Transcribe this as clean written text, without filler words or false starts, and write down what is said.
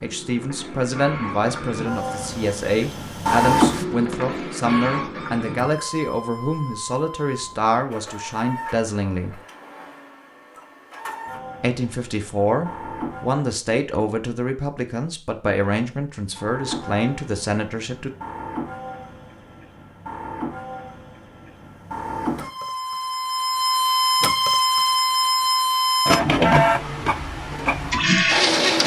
H. Stevens, President and Vice President of the CSA, Adams, Winthrop, Sumner, and the galaxy over whom his solitary star was to shine dazzlingly. 1854 won the state over to the Republicans, but by arrangement transferred his claim to the senatorship to